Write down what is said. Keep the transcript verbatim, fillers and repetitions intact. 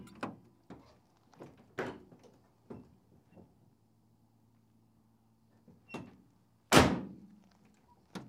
(no speech)